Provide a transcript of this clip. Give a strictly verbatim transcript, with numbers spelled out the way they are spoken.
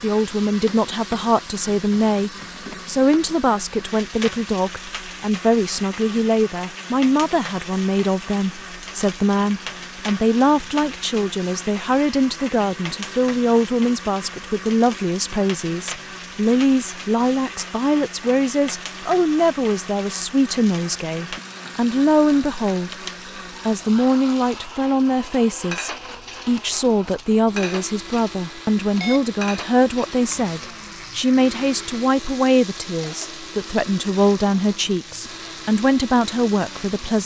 The old woman did not have the heart to say them nay, so into the basket went the little dog, and very snugly he lay there. "My mother had one made of them," said the man, and they laughed like children as they hurried into the garden to fill the old woman's basket with the loveliest posies. Lilies, lilacs, violets, roses, oh, never was there a sweeter nosegay. And lo and behold, as the morning light fell on their faces, each saw that the other was his brother. And when Hildegard heard what they said, she made haste to wipe away the tears that threatened to roll down her cheeks, and went about her work with a pleasant